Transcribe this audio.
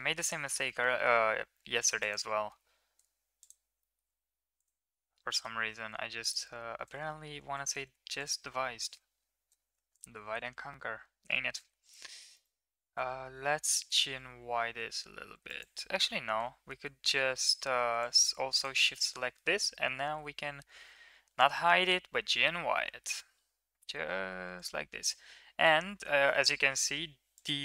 I made the same mistake yesterday as well. For some reason, I just apparently want to say just devised. Divide and conquer. Ain't it? Let's chin Y this a little bit. Actually, no. We could just also shift select this, and now we can not hide it, but chin Y it. Just like this. And as you can see,